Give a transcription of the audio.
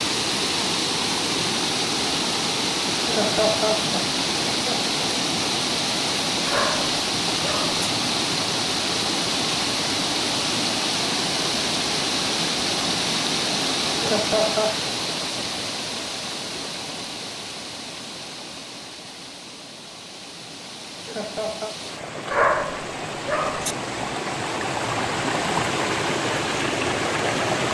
(no speech)